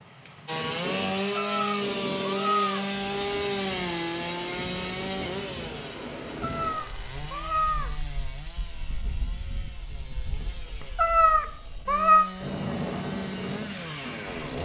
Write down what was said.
(no speech)